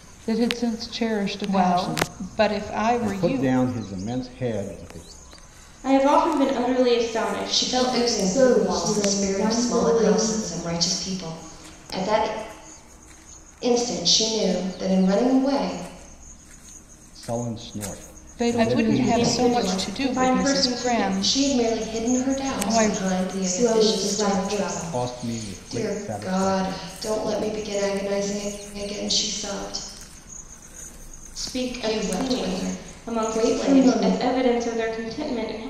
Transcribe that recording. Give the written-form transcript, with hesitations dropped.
that had since cherished a passion. But if I were you... Put down his immense head. I have often been utterly astonished. She felt exposed to the spirit of small houses and righteous people. At that instant, she knew that in running away... Sullen snort. I wouldn't have so much to do with Mrs. Cram. She had merely hidden her doubts behind the inefficiency of travel. Dear God, don't let me begin agonizing again, she sobbed. Speak as wept with her. Among great flames, as evidence of their contentment